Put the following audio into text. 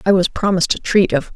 I was promised a treat of